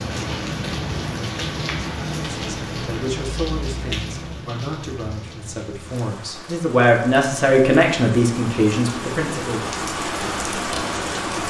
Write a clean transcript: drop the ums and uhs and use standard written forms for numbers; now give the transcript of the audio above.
which are full of things are not derived from separate forms. He is aware of the necessary connection of these conclusions with the principle.